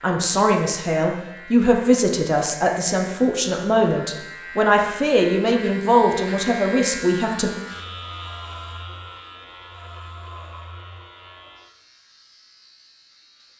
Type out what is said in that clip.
"I'm sorry, Miss Hale. You have visited us at this unfortunate moment, when I fear you may be involved in whatever risk we have to..."